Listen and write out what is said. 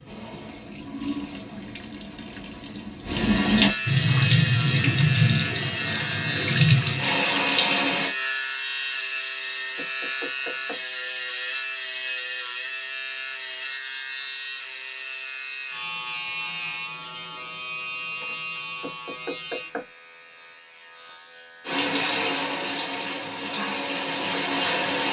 (no speech)